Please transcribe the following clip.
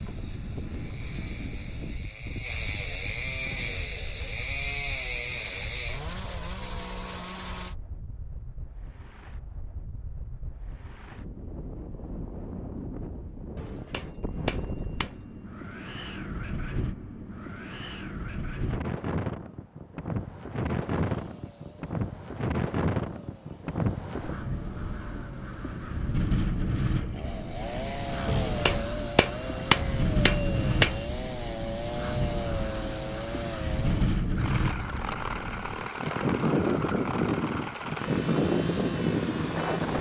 (no speech)